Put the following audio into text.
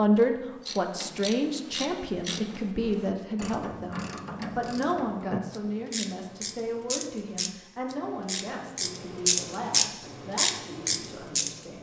wondered what strange champion it could be that had helped them, but no one got so near him as to say a word to him, and no one guessed it could be the lad. That's easy to understand.